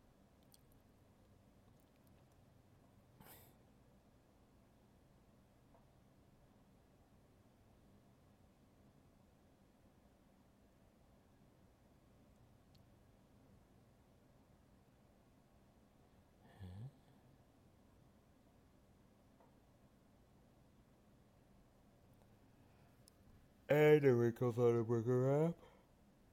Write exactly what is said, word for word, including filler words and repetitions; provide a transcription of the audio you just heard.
And the Wrinkles on the Burger app.